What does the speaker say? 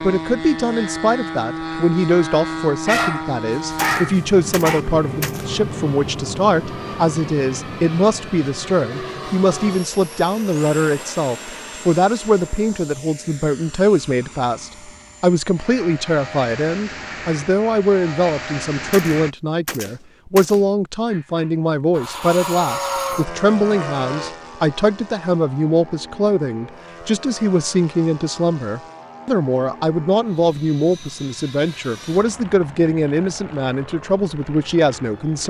But it could be done in spite of that, when he dozed off for a second, that is, if you chose some other part of the ship from which to start. As it is, it must be the stern. You must even slip down the rudder itself, for that is where the painter that holds the boat in tow is made fast. I was completely terrified, and, as though I were enveloped in some turbulent nightmare, was a long time finding my voice, but at last, with trembling hands, I tugged at the hem of Eumolpus' clothing, just as he was sinking into slumber. Furthermore, I would not involve Eumolpus in this adventure, for what is the good of getting an innocent man into troubles with which he has no concern?